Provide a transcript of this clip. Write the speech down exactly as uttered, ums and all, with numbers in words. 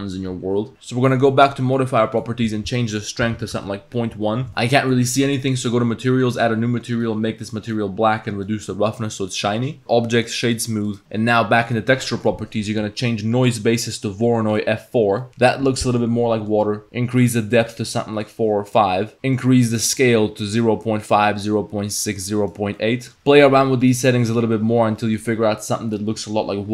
in your world. So we're going to go back to modifier properties and change the strength to something like zero point one. I can't really see anything, so go to materials, add a new material, make this material black and reduce the roughness so it's shiny. Objects, shade smooth. And now back in the texture properties, you're going to change noise basis to Voronoi F four. That looks a little bit more like water. Increase the depth to something like four or five. Increase the scale to zero point five, zero point six, zero point eight. Play around with these settings a little bit more until you figure out something that looks a lot like water.